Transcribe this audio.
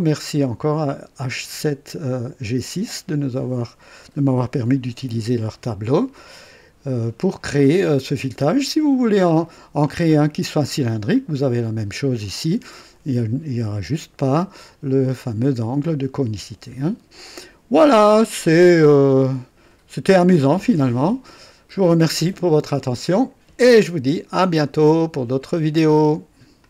Merci encore à H7G6 de m'avoir permis d'utiliser leur tableau pour créer ce filetage. Si vous voulez en créer un qui soit cylindrique, vous avez la même chose ici. Il n'y aura juste pas le fameux angle de conicité. Hein. Voilà, c'était amusant finalement. Je vous remercie pour votre attention et je vous dis à bientôt pour d'autres vidéos.